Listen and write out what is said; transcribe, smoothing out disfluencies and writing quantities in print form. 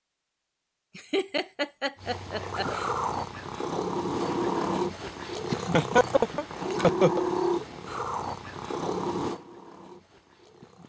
(no speech)